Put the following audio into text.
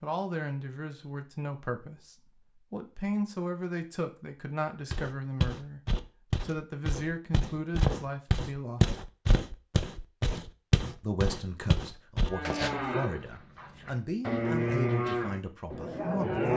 but all their endeavours were to no purpose. What pains soever they took, they could not discover the murderer, so that the vizier concluded his life to be lost. The western coast of what is now Florida, and being unable to find a proper harbor